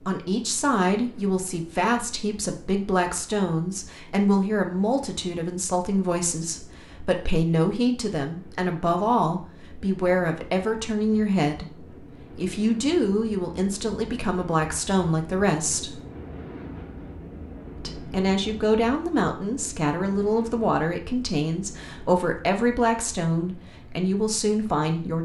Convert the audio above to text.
On each side you will see vast heaps of big black stones, and will hear a multitude of insulting voices. But pay no heed to them, and above all, beware of ever turning your head. If you do, you will instantly become a black stone like the rest. And as you go down the mountain, scatter a little of the water it contains over every black stone, and you will soon find your